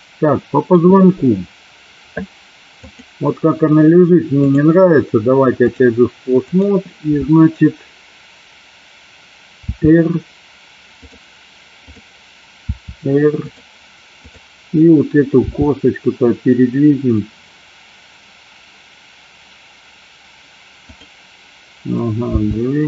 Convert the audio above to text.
Так, по позвонку. Вот как она лежит, мне не нравится. Давайте опять же в Force Mode. И значит R. И вот эту косточку-то передвинем. Ага,